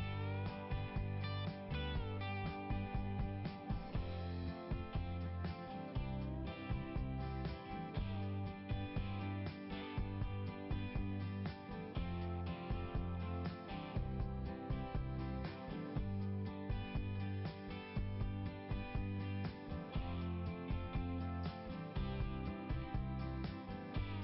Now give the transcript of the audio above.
(no speech)